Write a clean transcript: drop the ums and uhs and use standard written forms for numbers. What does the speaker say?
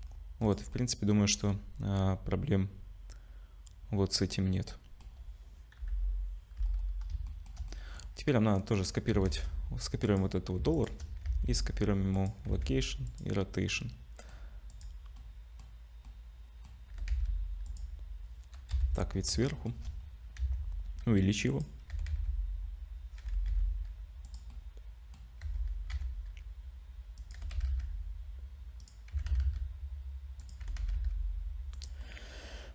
Вот, в принципе, думаю, что проблем вот с этим нет. Теперь нам надо тоже скопировать. Скопируем вот этот вот доллар и скопируем ему location и rotation. Так, вид сверху. Увеличь его.